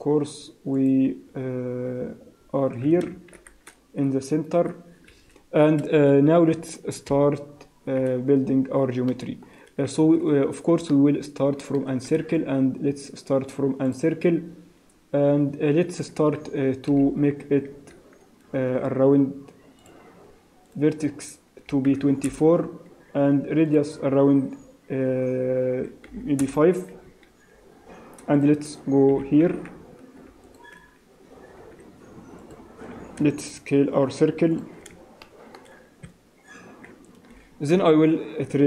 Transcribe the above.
course we are here in the center, and now let's start building our geometry. Of course we will start from a circle, and let's start from a circle, and let's start to make it around vertex to be 24 and radius around maybe 5, and let's go here. Let's scale our circle. Then I will